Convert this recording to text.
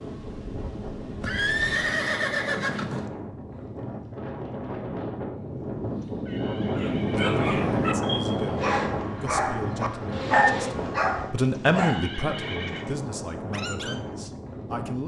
But an eminently practical and businesslike member of Venice. I can